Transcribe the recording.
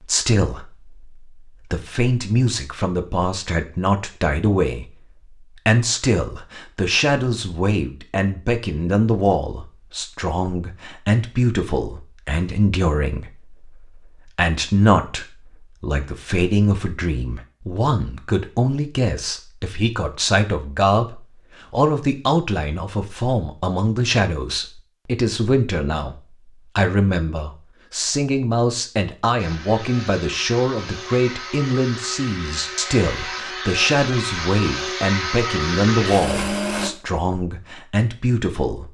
Still, the faint music from the past had not died away, and still the shadows waved and beckoned on the wall, strong and beautiful and enduring, and not like the fading of a dream. One could only guess if he caught sight of garb or of the outline of a form among the shadows. It is winter now. I remember Singing Mouse and I am walking by the shore of the great inland seas. Still, the shadows waved and beckoned on the wall, strong and beautiful